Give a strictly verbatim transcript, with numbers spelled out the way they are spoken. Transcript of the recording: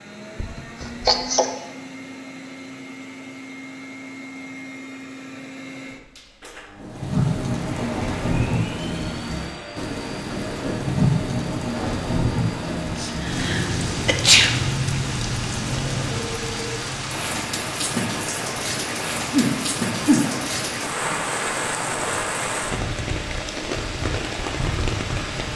(no speech)